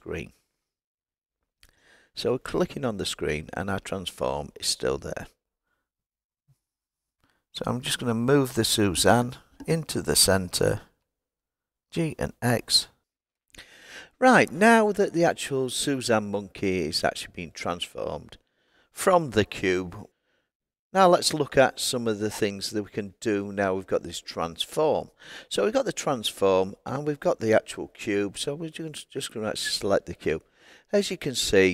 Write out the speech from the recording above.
green. So we're clicking on the screen and our transform is still there. So I'm just going to move the Suzanne into the center, G and X. Right, now that the actual Suzanne monkey is actually being transformed from the cube, now let's look at some of the things that we can do now we've got this transform. So we've got the transform and we've got the actual cube, so we're just going to select the cube. As you can see,